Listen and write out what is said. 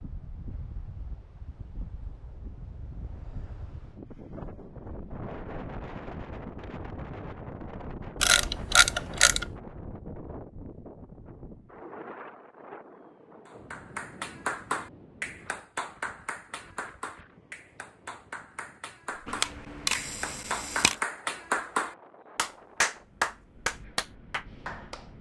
(no speech)